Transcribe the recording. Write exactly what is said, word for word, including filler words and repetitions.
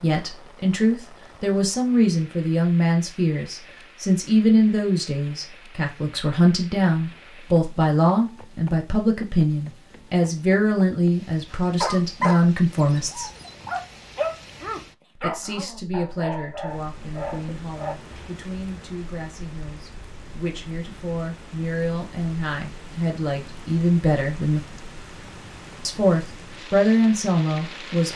Yet, in truth, there was some reason for the young man's fears, since even in those days Catholics were hunted down, both by law and by public opinion, as virulently as Protestant nonconformists. It ceased to be a pleasure to walk in the green hollow between two grassy hills, which heretofore Muriel and I had liked even better than the henceforth. Brother Anselmo was